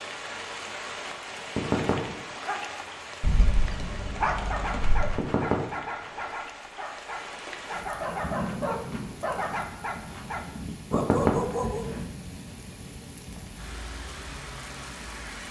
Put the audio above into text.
(no speech)